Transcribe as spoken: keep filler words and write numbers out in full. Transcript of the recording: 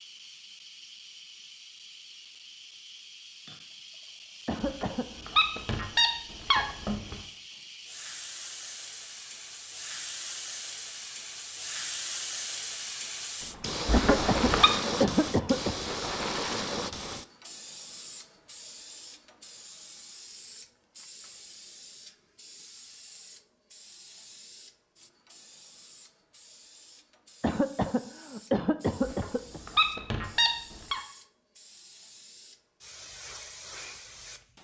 (no speech)